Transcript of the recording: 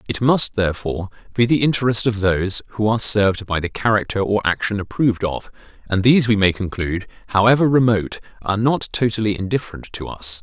It must, therefore, be the interest of those who are served by the character or action approved of, and these, we may conclude, however remote, are not totally indifferent to us.